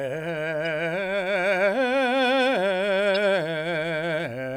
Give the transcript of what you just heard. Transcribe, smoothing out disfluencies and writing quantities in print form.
(no speech)